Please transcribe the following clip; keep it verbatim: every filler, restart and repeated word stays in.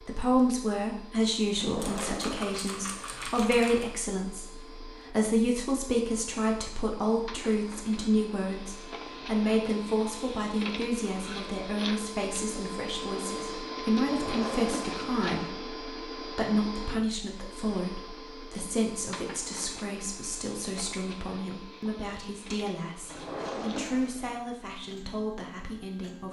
The poems were, as usual on such occasions, of varied excellence, as the youthful speakers tried to put old truths into new words, and made them forceful by the enthusiasm of their earnest faces and fresh voices. He might have confessed the crime, but not the punishment that followed. The sense of its disgrace was still so strong upon him. About his dear lass, in true sailor fashion told the happy ending of